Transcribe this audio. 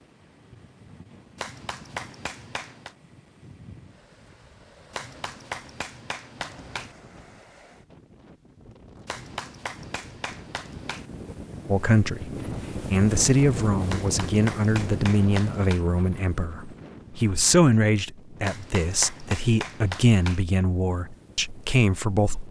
whole country, and the city of Rome was again under the dominion of a Roman emperor. He was so enraged at this that he again began war, which came for both